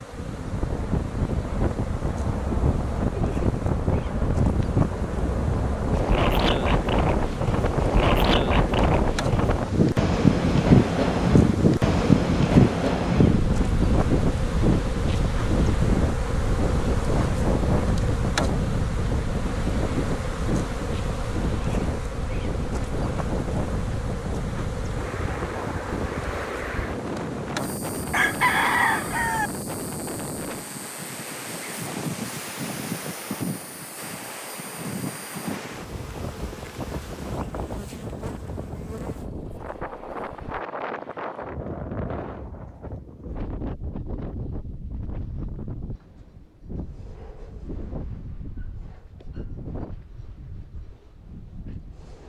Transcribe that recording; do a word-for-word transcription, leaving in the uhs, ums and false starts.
(no speech)